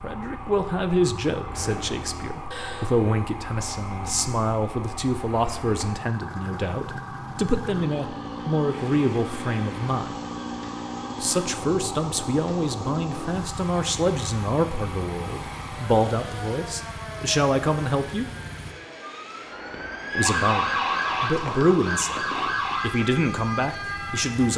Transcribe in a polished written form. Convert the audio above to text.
"Frederick will have his joke," said Shakespeare, with a wink at Tennyson and a smile for the two philosophers intended, no doubt, to put them in a more agreeable frame of mind. "Such fir stumps we always bind fast on our sledges in our part of the world," bawled out the voice. "Shall I come and help you?" It was a bargain, but Bruin said if he didn't come back, he should lose